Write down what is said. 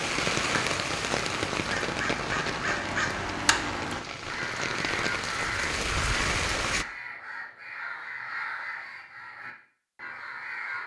(no speech)